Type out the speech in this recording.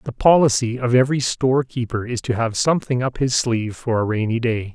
The policy of every storekeeper is to have something up his sleeve for a rainy day.